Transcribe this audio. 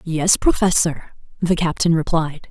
"Yes, Professor," the captain replied.